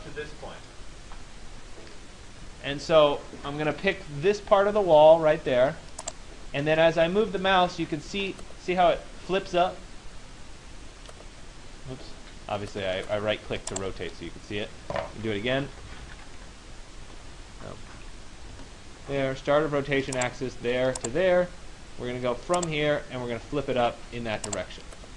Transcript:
to this point. And so I'm going to pick this part of the wall right there. And then as I move the mouse, you can see how it flips up. Oops. Obviously, I right-click to rotate so you can see it. Do it again. Oh. There, start of rotation axis there to there. We're going to go from here, and we're going to flip it up in that direction.